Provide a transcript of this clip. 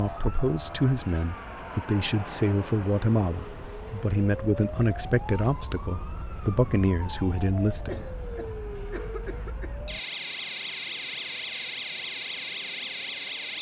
proposed to his men that they should sail for Guatemala, but he met with an unexpected obstacle: the buccaneers who had enlisted.